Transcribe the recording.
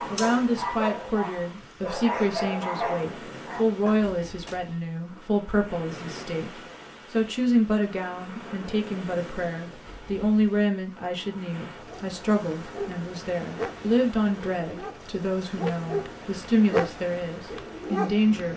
Around this quiet courtyard of sea-graced angels wait. Full royal is his retinue, full purple is his state. So choosing but a gown, and taking but a prayer, the only raiment I should need, I struggled, and was there. Lived on bread, to those who know, the stimulus there is. In danger,